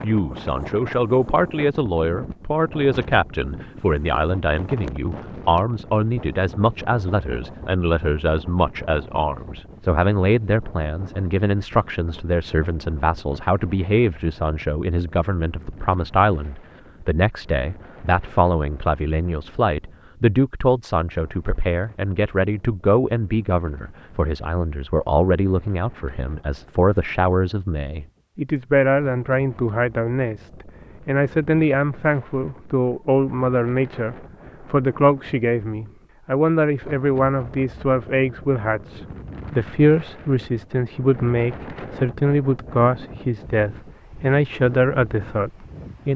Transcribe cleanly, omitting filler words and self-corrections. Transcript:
You, Sancho, shall go partly as a lawyer, partly as a captain, for in the island I am giving you, arms are needed as much as letters, and letters as much as arms." So having laid their plans and given instructions to their servants and vassals how to behave to Sancho in his government of the promised island, the next day, that following Clavileño's flight, the Duke told Sancho to prepare and get ready to go and be governor, for his islanders were already looking out for him as for the showers of May. "It is better than trying to hide our nest, and I certainly am thankful to old Mother Nature for the cloak she gave me. I wonder if every one of these 12 eggs will hatch." The fierce resistance he would make certainly would cause his death, and I shudder at the thought.